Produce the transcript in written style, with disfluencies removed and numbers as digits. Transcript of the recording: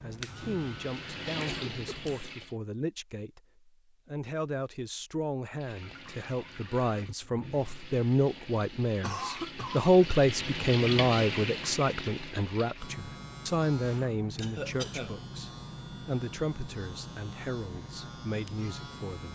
as the king jumped down from his horse before the lych gate and held out his strong hand to help the brides from off their milk-white mares. The whole place became alive with excitement and rapture, signed their names in the church books, and the trumpeters and heralds made music for them.